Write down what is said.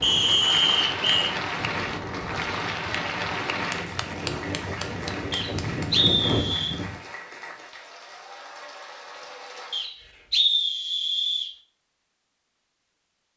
(no speech)